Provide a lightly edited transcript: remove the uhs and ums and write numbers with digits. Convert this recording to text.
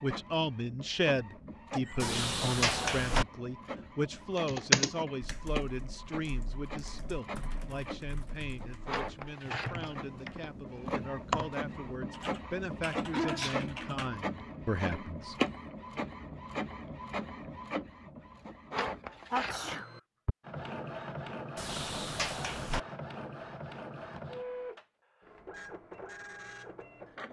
which all men shed, he put in almost frantically, which flows and has always flowed in streams, which is spilt like champagne, and for which men are crowned in the capital and are called afterwards benefactors of mankind, perhaps.